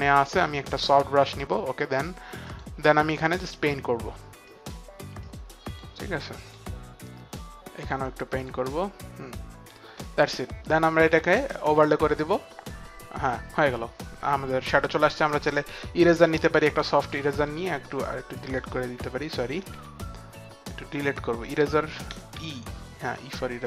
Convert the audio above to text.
আছে আমি একটা সফট ব্রাশ নিব ওকে দেন আমি এখানে জাস্ট পেইন্ট করব ঠিক আছে এখানেও একটু পেইন্ট করব দ্যাটস ইট দেন আমরা এটাকে ওভারলে করে দিব হ্যাঁ হয়ে গেল আমাদের শ্যাডো চলে আসছে আমরা চাইলে ইরেজার নিতে পারি একটা সফট ইরেজার নিয়ে একটু ডিলিট করে দিতে পারি সরি একটু ডিলিট করব ইরেজার ই হ্যাঁ ই ফর